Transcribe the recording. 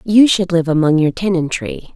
You should live among your tenantry.